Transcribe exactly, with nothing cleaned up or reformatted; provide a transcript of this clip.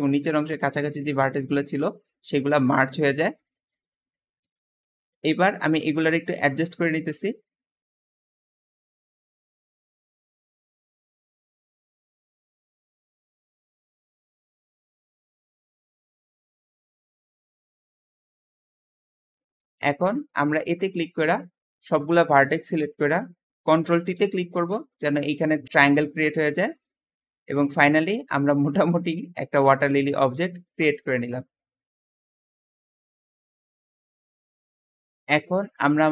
এবং নিচের অংশের কাছাকাছি যে ভার্টেক্সগুলো ছিল সেগুলো মার্জ হয়ে যায়। এবার আমি এগুলার একটু অ্যাডজাস্ট করে নিতেছি। এখন আমরা এতে ক্লিক করে সবগুলা ভার্টেক্স সিলেক্ট করে কন্ট্রোল টিতে ক্লিক করব যেন এইখানে ট্রায়াঙ্গেল ক্রিয়েট হয়ে যায় এবং ফাইনালি আমরা মোটামুটি একটা ওয়াটার লিলি অবজেক্ট ক্রিয়েট করে নিলাম। এখন আমরা